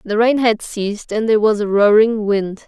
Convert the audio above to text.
The rain had ceased, and there was a roaring wind.